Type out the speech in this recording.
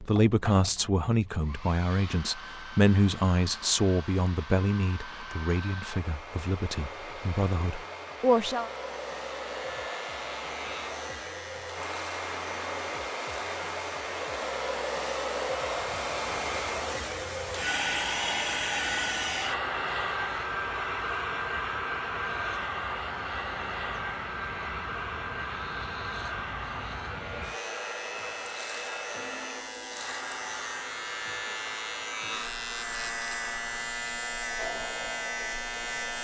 The labor castes were honeycombed by our agents, men whose eyes saw beyond the belly need the radiant figure of liberty and brotherhood. Or shall...